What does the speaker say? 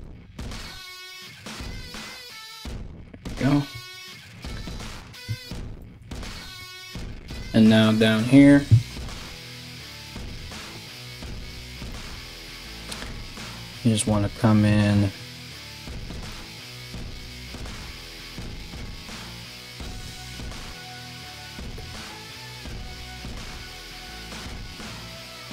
Go. And now down here, you just want to come in